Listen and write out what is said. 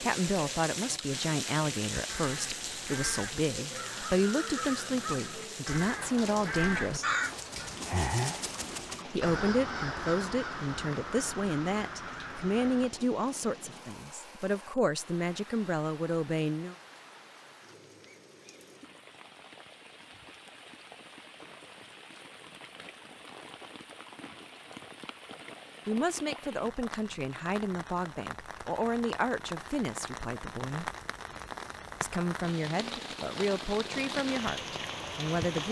Cap'n Bill thought it must be a giant alligator at first. It was so big, but he looked at them sleepily and did not seem at all dangerous. He opened it and closed it and turned it this way and that, commanding it to do all sorts of things. But of course, the magic umbrella would obey no. "We must make for the open country and hide in the fog bank, or in the arch of Phinis," replied the boy. "It's coming from your head, but real poetry from your heart. And whether the